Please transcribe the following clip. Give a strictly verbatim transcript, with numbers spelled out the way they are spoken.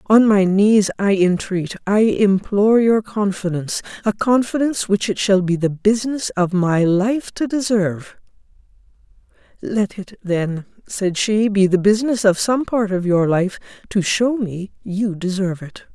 On my knees I entreat, I implore your confidence, a confidence which it shall be the business of my life to deserve." "Let it, then," said she, "be the business of some part of your life to show me you deserve it."